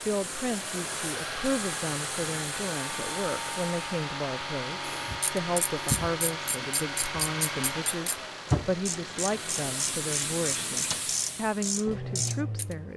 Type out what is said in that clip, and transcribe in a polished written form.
The old prince used to approve of them for their endurance at work when they came to Bald Hills to help with the harvest or the big ponds and ditches, but he disliked them for their boorishness. Having moved his troops there